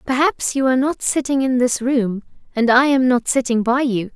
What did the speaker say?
Perhaps you are not sitting in this room, and I am not sitting by you,